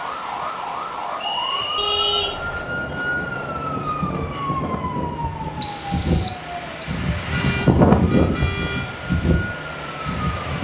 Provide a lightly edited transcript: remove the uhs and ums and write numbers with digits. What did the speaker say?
(no speech)